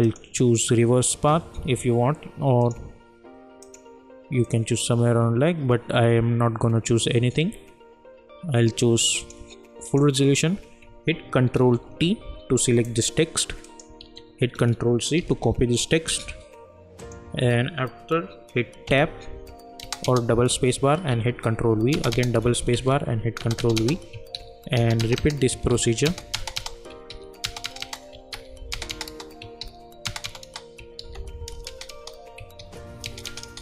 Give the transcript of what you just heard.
choose reverse path if you want, or you can choose somewhere around like, but I am not gonna choose anything. I'll choose full resolution. Hit Ctrl T to select this text, hit Ctrl C to copy this text, and after hit tab or double spacebar and hit Ctrl V, again double spacebar and hit Ctrl V, and repeat this procedure.